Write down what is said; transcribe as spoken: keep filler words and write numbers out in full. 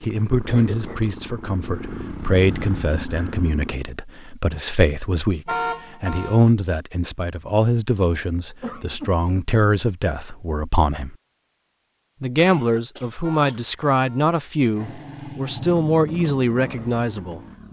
He importuned his priests for comfort, prayed, confessed, and communicated, but his faith was weak, and he owned that, in spite of all his devotions, the strong terrors of death were upon him. The gamblers, of whom I described not a few, were still more easily recognizable.